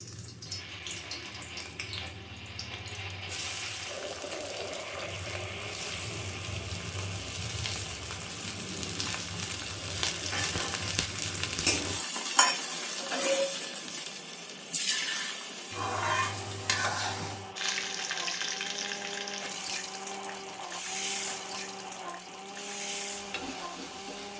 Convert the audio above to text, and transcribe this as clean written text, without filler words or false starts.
(no speech)